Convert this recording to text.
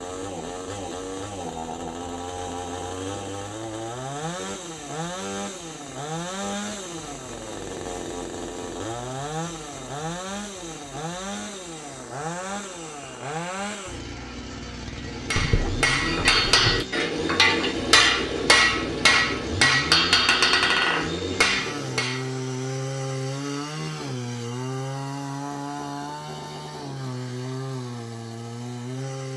(no speech)